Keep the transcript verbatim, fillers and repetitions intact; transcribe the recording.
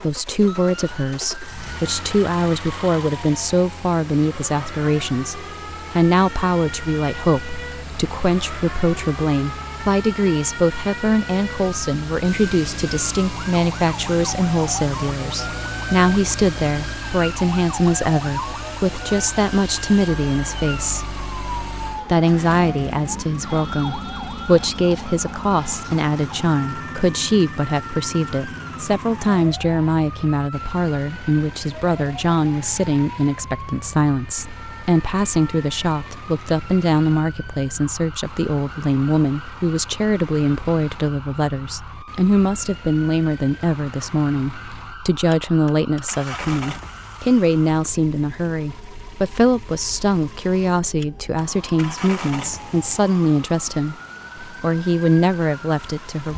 Those two words of hers, which two hours before would have been so far beneath his aspirations, had now power to relight hope, to quench reproach or blame. By degrees, both Hepburn and Coulson were introduced to distinct manufacturers and wholesale dealers. Now he stood there, bright and handsome as ever, with just that much timidity in his face, that anxiety as to his welcome, which gave his accost an added charm, could she but have perceived it. Several times Jeremiah came out of the parlor in which his brother John was sitting in expectant silence, and passing through the shop, looked up and down the marketplace in search of the old lame woman who was charitably employed to deliver letters, and who must have been lamer than ever this morning, to judge from the lateness of her coming. Kinraid now seemed in a hurry, but Philip was stung with curiosity to ascertain his movements, and suddenly addressed him, or he would never have left it to her